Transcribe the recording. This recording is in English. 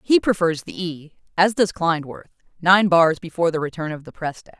He prefers the E, as does Klindworth, 9 bars before the return of the Presta.